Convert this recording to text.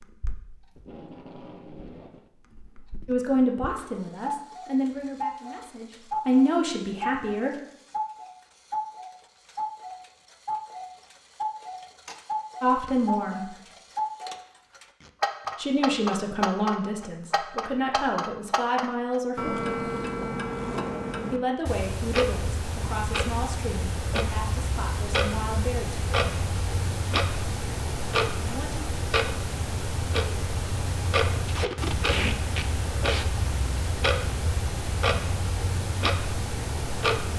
She was going to Boston with us, and then bring her back a message. I know she'd be happier. Soft and warm. She knew she must have come a long distance, but could not tell if it was 5 miles or 50. He led the way through the woods, across a small stream, and past a spot where some wild berries grew.